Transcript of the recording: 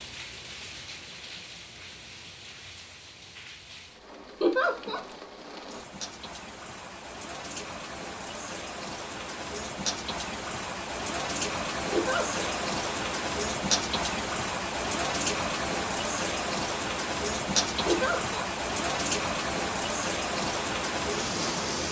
(no speech)